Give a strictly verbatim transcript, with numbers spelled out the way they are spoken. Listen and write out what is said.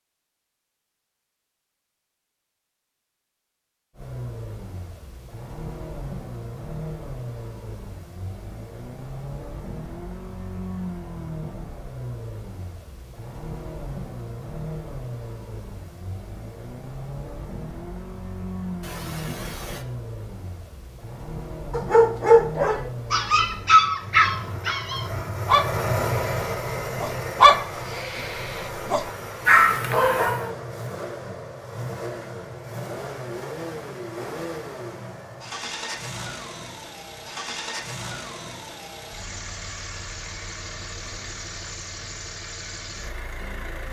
(no speech)